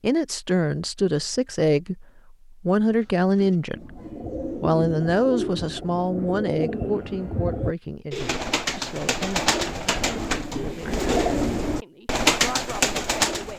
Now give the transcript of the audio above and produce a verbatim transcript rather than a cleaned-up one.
In its stern stood a six-egg, one hundred gallon engine, while in the nose was a small one-egg, fourteen-quart braking engine to slow it down.